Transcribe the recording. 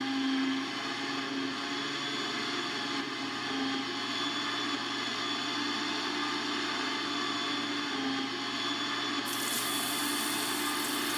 (no speech)